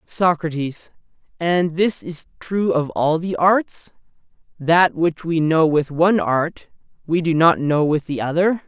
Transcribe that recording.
Socrates. And this is true of all the arts? That which we know with one art, we do not know with the other?